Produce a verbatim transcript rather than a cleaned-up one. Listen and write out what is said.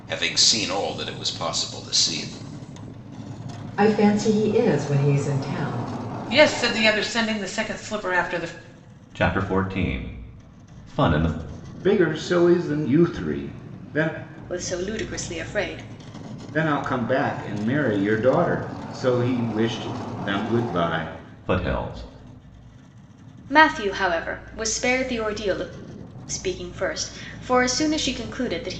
having seen all that it was possible to see. I fancy he is when he's in town. Yes, said the other, sending the second slipper after the... Chapter fourteen. Fun in the... Bigger sillies than you three. Then... Was so ludicrously afraid. Then I'll come back and marry your daughter. So he wished them goodbye. Foothills. Matthew, however, was spared the ordeal of speaking first, for as soon as she concluded that he